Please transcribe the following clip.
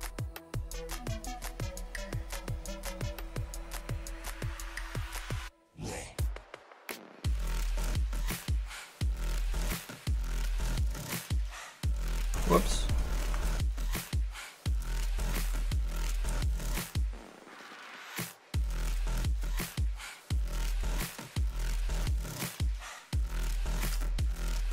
Whoops.